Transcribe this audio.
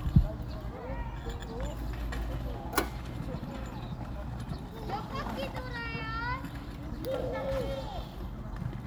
(no speech)